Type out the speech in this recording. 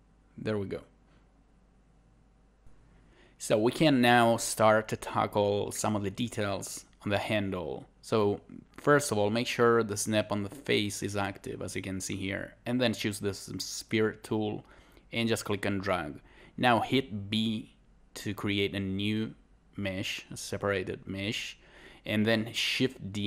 There we go. So we can now start to tackle some of the details on the handle. So first of all, make sure the snap on the face is active, as you can see here, and then choose this spirit tool and just click and drag. Now hit B to create a new mesh, a separated mesh, and then Shift D